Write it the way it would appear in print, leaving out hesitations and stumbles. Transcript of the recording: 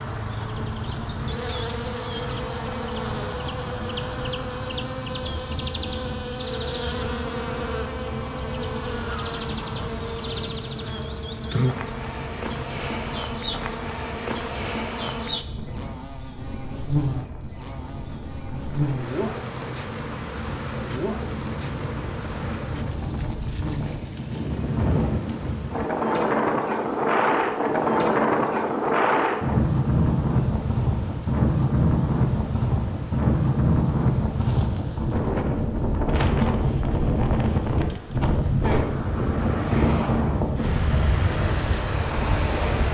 (no speech)